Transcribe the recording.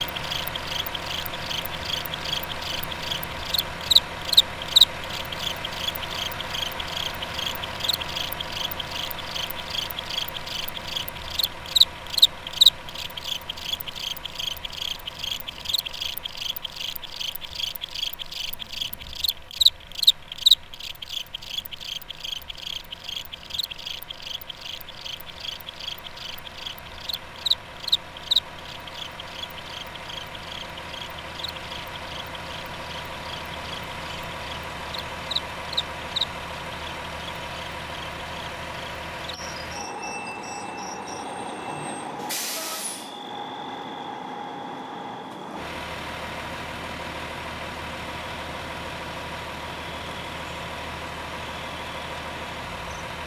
(no speech)